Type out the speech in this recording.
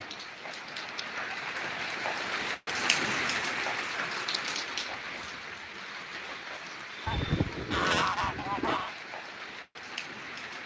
(no speech)